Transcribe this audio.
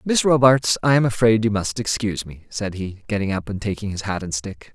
"Miss Robarts, I am afraid you must excuse me," said he, getting up and taking his hat and stick.